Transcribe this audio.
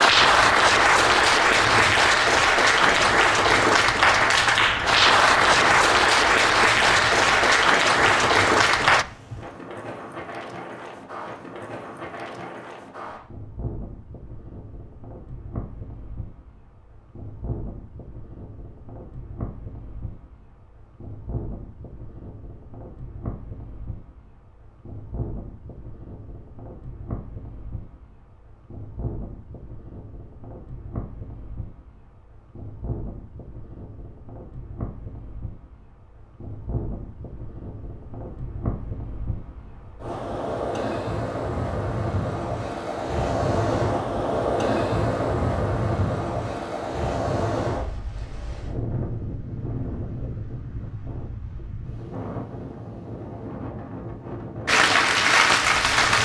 (no speech)